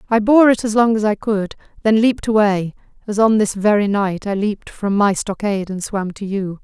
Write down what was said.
I bore it as long as I could, then leaped away, as on this very night I leaped from my stockade and swam to you.